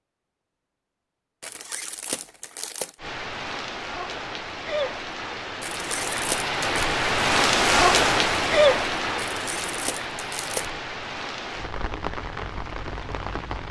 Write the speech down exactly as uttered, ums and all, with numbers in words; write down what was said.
(no speech)